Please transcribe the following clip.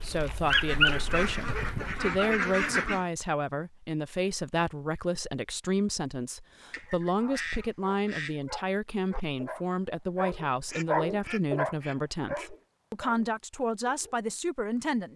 So thought the administration. To their great surprise, however, in the face of that reckless and extreme sentence, the longest picket line of the entire campaign formed at the White House in the late afternoon of November 10th. Conduct towards us by the superintendent.